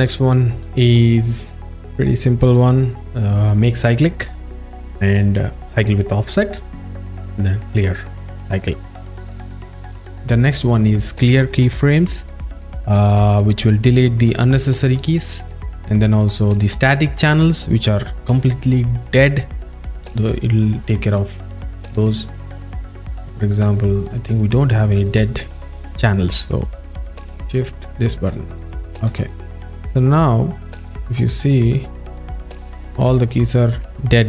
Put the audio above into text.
Next one is pretty simple one. Make cyclic and cycle with offset, and then clear cycle. The next one is clear keyframes, which will delete the unnecessary keys, and then also the static channels which are completely dead. It will take care of those. For example, I think we don't have any dead channels, so shift this button. Okay, so now if you see, all the keys are dead.